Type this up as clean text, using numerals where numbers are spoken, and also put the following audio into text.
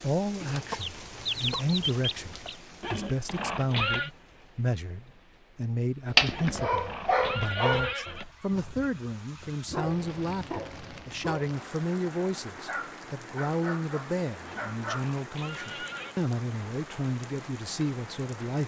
All action in any direction is best expounded, measured, and made apprehensible by reaction. From the third room came sounds of laughter, the shouting of familiar voices, the growling of a bear, and the general commotion. I'm at any rate trying to get you to see what sort of life